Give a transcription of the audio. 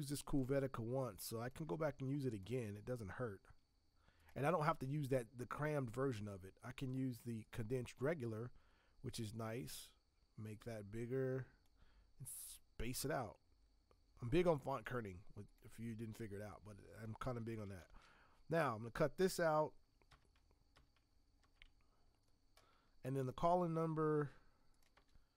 this Helvetica once, so I can go back and use it again. It doesn't hurt. And I don't have to use the crammed version of it. I can use the condensed regular, which is nice. Make that bigger and space it out. I'm big on font kerning, if you didn't figure it out, but I'm kind of big on that. Now, I'm going to cut this out. And then the calling number,